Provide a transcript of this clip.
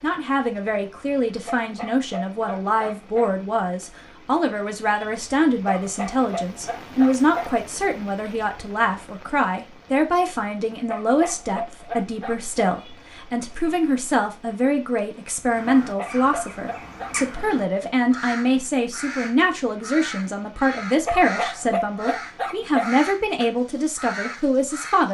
Not having a very clearly defined notion of what a live board was, Oliver was rather astounded by this intelligence, and was not quite certain whether he ought to laugh or cry, thereby finding in the lowest depth a deeper still, and proving herself a very great experimental philosopher. Superlative and, I may say, supernatural exertions on the part of this parish, said Bumble. We have never been able to discover who is his father.